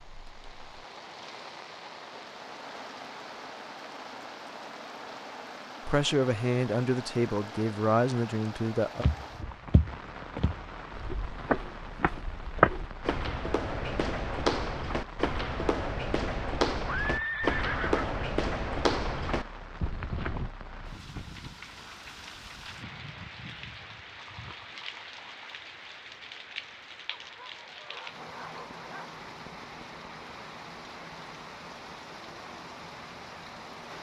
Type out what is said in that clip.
Pressure of a hand under the table gave rise in the dream to the